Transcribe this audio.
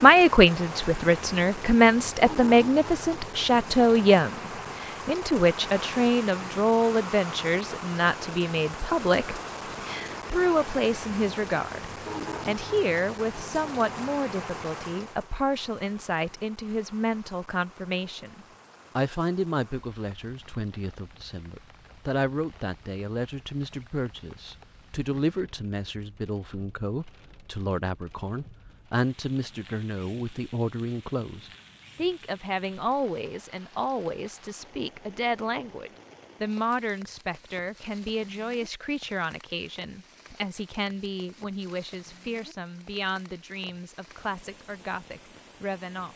My acquaintance with Ritzner commenced at the magnificent Chateau Yem, into which a train of droll adventures, not to be made public, threw a place in his regard; and here, with somewhat more difficulty, a partial insight into his mental conformation. I find in my book of letters, 20th of December, that I wrote that day a letter to Mr. Burgess, to deliver to Messrs. Biddulph & Co., to Lord Abercorn, and to Mr. Gurnot, with the order enclosed. Think of having always and always to speak a dead language! The modern spectre can be a joyous creature on occasion, as he can be, when he wishes, fearsome beyond the dreams of classic or Gothic revenants.